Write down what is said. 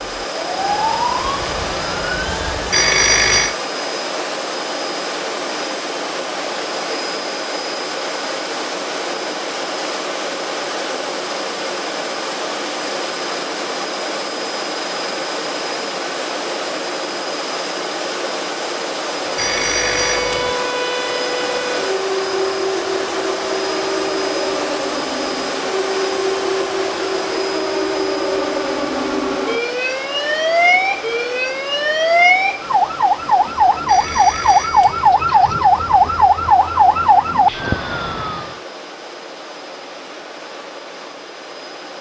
(no speech)